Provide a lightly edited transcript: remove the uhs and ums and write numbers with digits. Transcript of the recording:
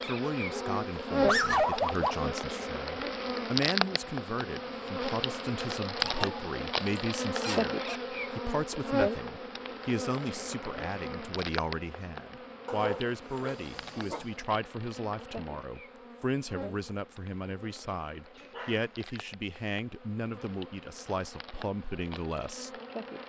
Sir William Scott informs me that he heard Johnson say, "A man who is converted from Protestantism to Popery may be sincere. He parts with nothing. He is only superadding to what he already had. Why, there's Baretti, who is to be tried for his life tomorrow. Friends have risen up for him on every side. Yet, if he should be hanged, none of them will eat a slice of plum pudding the less."